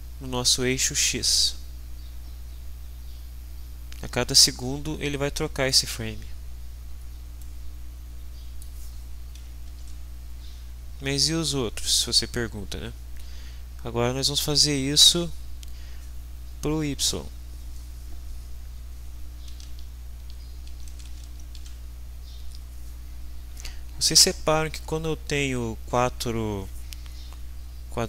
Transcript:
no nosso eixo X. A cada segundo ele vai trocar esse frame. Mas e os outros, se você pergunta, né? Agora nós vamos fazer isso para o Y. Vocês separam que quando eu tenho 4